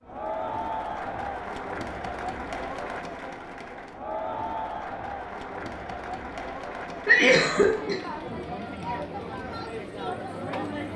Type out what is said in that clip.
(no speech)